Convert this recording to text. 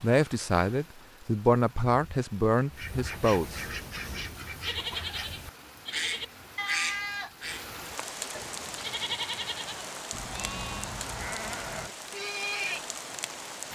They have decided that Bonaparte has burned his boats.